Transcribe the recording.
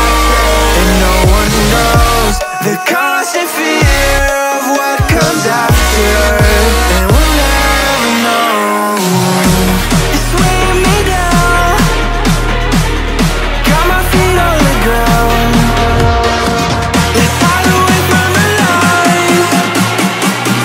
And no one knows the constant fear of what comes after, and we'll never know. It's weighing me down, got my feet on the ground. Let's hide away from the lies,